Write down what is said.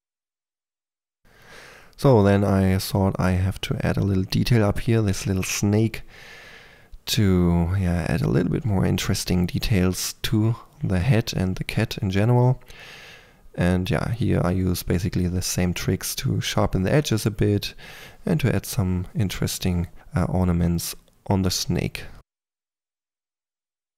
So then I thought I have to add a little detail up here, this little snake, to add a little bit more interesting details to the head and the cat in general. And here I use basically the same tricks to sharpen the edges a bit and to add some interesting ornaments on the snake.